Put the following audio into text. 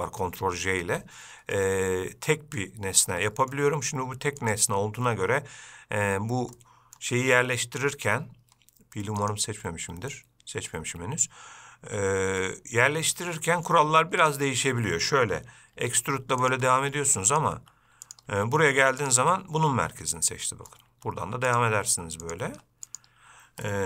var Ctrl+J ile. Tek bir nesne yapabiliyorum. Şimdi bu tek nesne olduğuna göre bu şeyi yerleştirirken, pili umarım seçmemişimdir. Seçmemişim henüz. Yerleştirirken kurallar biraz değişebiliyor. Şöyle extrude'da böyle devam ediyorsunuz ama buraya geldiğiniz zaman bunun merkezini seçti bakın. Buradan da devam edersiniz böyle.